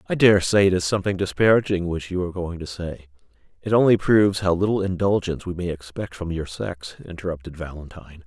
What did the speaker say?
I dare say it is something disparaging which you are going to say. It only proves how little indulgence we may expect from your sex, interrupted Valentine.